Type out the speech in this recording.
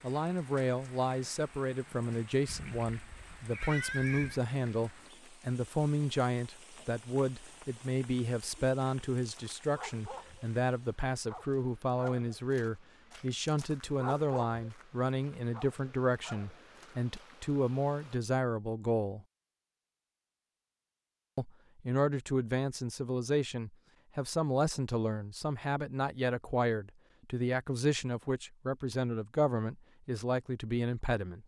A line of rail lies separated from an adjacent one, the pointsman moves a handle, and the foaming giant, that would, it may be, have sped on to his destruction, and that of the passive crew who follow in his rear, is shunted to another line, running in a different direction, and to a more desirable goal. In order to advance in civilization, have some lesson to learn, some habit not yet acquired, to the acquisition of which representative government is likely to be an impediment.